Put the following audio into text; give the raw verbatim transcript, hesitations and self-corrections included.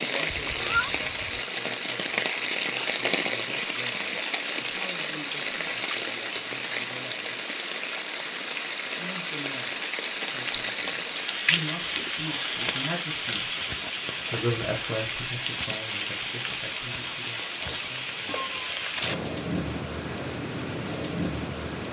We'll go to the Esquire contested song and get the bishop back to the